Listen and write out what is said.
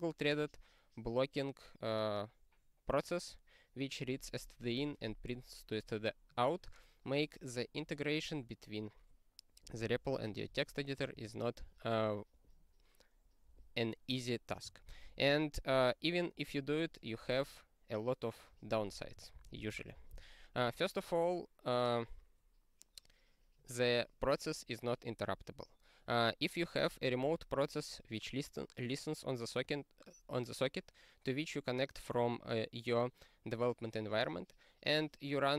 single-threaded blocking process which reads std in and prints to std out make the integration between the REPL and your text editor is not an easy task. And even if you do it, you have a lot of downsides usually. First of all, the process is not interruptible. If you have a remote process which listens on the socket to which you connect from your development environment, and you run